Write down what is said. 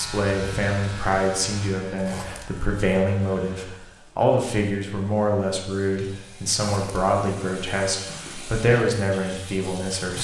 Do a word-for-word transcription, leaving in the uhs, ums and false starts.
display, family pride seemed to have been the prevailing motive. All the figures were more or less rude, and some were broadly grotesque, but there was never any feebleness or